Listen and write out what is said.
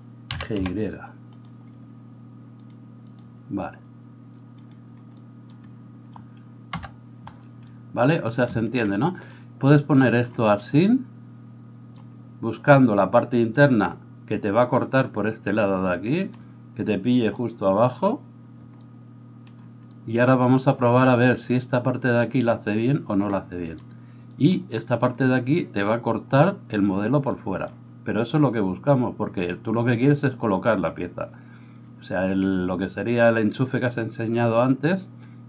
GY. Vale. ¿Vale? O sea, se entiende, ¿no? Puedes poner esto así, buscando la parte interna que te va a cortar por este lado de aquí, que te pille justo abajo. Y ahora vamos a probar a ver si esta parte de aquí la hace bien o no la hace bien. Y esta parte de aquí te va a cortar el modelo por fuera. Pero eso es lo que buscamos, porque tú lo que quieres es colocar la pieza. O sea, lo que sería el enchufe que has enseñado antes,